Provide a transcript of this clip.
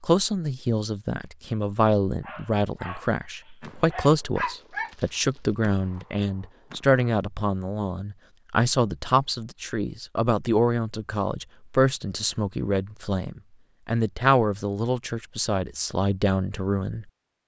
Close on the heels of that came a violent rattling crash, quite close to us, that shook the ground, and, starting out upon the lawn, I saw the tops of the trees about the Oriental College burst into smoky red flame, and the tower of the little church beside it slide down into ruin.